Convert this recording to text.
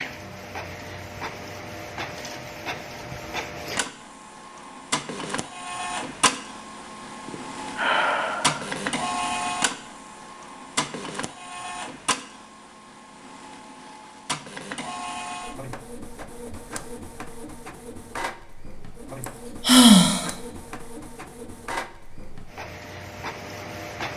(no speech)